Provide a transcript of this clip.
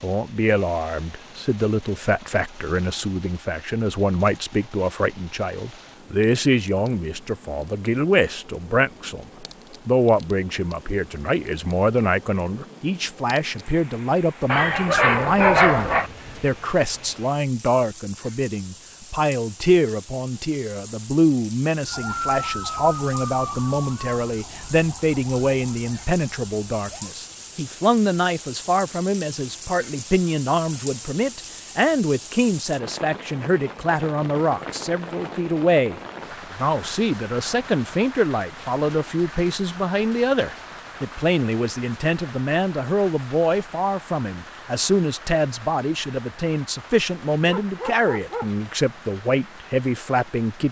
"Don't be alarmed," said the little fat factor in a soothing fashion, as one might speak to a frightened child. "This is young Mr. Fothergill West of Branksome, though what brings him up here tonight is more than I can understand." Each flash appeared to light up the mountains for miles around, their crests lying dark and forbidding, piled tier upon tier, the blue, menacing flashes hovering about them momentarily, then fading away in the impenetrable darkness. He flung the knife as far from him as his partly pinioned arms would permit, and with keen satisfaction heard it clatter on the rocks several feet away. Now see that a second fainter light followed a few paces behind the other. It plainly was the intent of the man to hurl the boy far from him, as soon as Tad's body should have attained sufficient momentum to carry it. Except the white, heavy flapping